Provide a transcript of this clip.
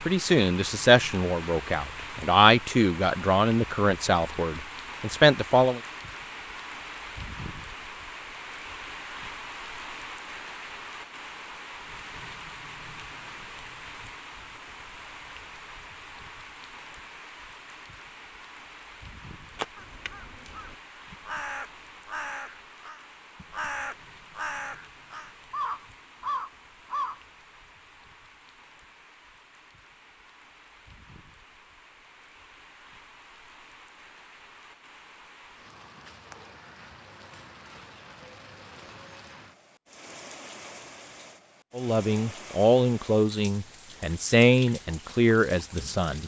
Pretty soon the Secession War broke out, and I, too, got drawn in the current southward, and spent the following... all-loving, all-enclosing, and sane and clear as the sun.